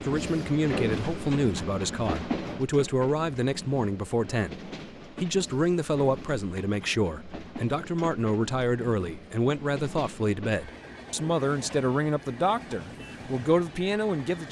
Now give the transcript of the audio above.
Richmond communicated hopeful news about his car, which was to arrive the next morning before 10. He'd just ring the fellow up presently to make sure, and Dr. Martineau retired early and went rather thoughtfully to bed. His mother, instead of ringing up the doctor, will go to the piano and give the